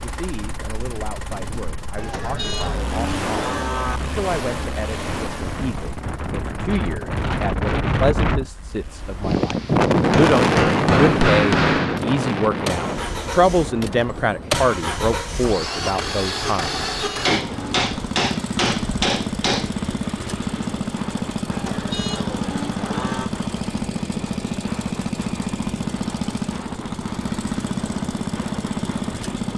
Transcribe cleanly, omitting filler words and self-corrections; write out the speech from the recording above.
With these and a little outside work, I was occupied off and on until I went to edit Mr. Eagle. And for 2 years, I had one of the pleasantest sits of my life. Good owner, good pay, easy working out. Troubles in the Democratic Party broke forth about those times.